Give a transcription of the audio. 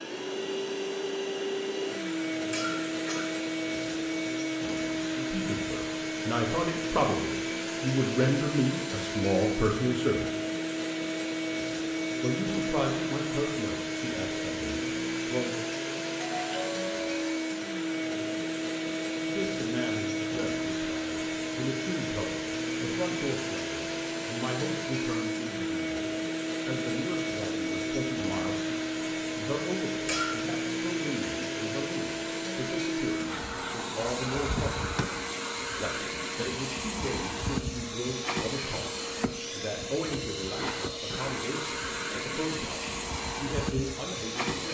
Edinburgh, and I thought it probable you would render me a small personal service. Will you comply with my curt note?" she asked suddenly. "Well, this the man addressed replied, in a true tone. The front door closed, and my host returned into the room. As the nearest garden was 20 miles distant, the overplus she had still remained in her room. Her disappearance was all the more puzzling to me. Why, that it was 2 days since we drove to Other Common, and that owing to the lack of accommodation at the first house, we had been unable to